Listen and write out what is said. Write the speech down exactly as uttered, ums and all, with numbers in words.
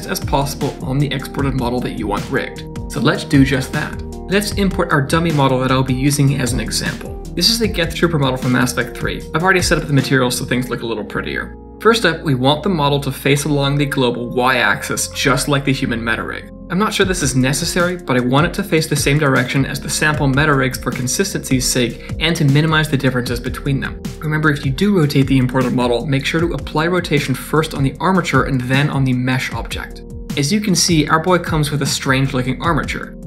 as possible on the exported model that you want rigged. So let's do just that. Let's import our dummy model that I'll be using as an example. This is the Geth Trooper model from Mass Effect three. I've already set up the materials so things look a little prettier. First up, we want the model to face along the global y-axis, just like the human meta rig. I'm not sure this is necessary, but I want it to face the same direction as the sample meta rigs for consistency's sake and to minimize the differences between them. Remember, if you do rotate the imported model, make sure to apply rotation first on the armature and then on the mesh object. As you can see, our boy comes with a strange looking armature.